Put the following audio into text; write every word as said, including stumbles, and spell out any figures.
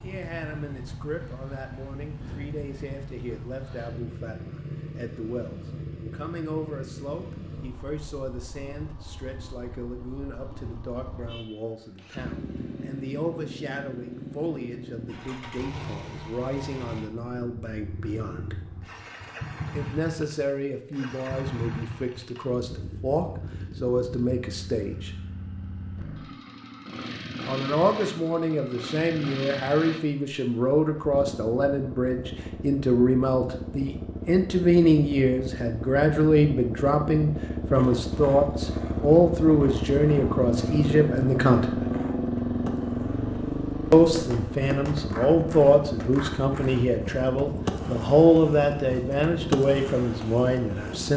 He had him in its grip on that morning, three days after he had left Abu Fatma at the wells. And coming over a slope, he first saw the sand stretched like a lagoon up to the dark brown walls of the town, and the overshadowing foliage of the big date palms rising on the Nile bank beyond. If necessary, a few bars may be fixed across the fork so as to make a stage. On an August morning of the same year, Harry Feversham rode across the Leonard Bridge into Riemelt. The intervening years had gradually been dropping from his thoughts all through his journey across Egypt and the continent. Ghosts and phantoms, old thoughts in whose company he had traveled, the whole of that day vanished away from his mind in our